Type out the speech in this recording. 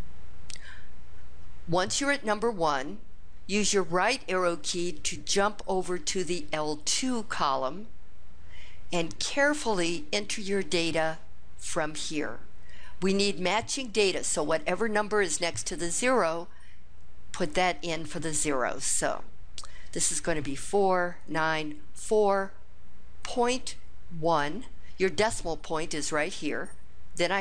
Once you're at number 1, use your right arrow key to jump over to the L2 column and carefully enter your data from here. We need matching data, so whatever number is next to the 0, put that in for the 0. So this is going to be 494.1. Your decimal point is right here. Then